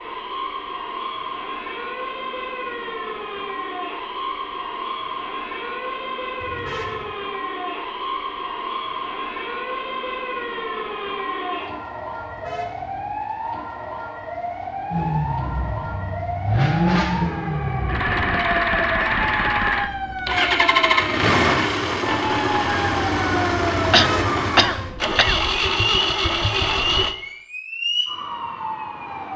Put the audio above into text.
(no speech)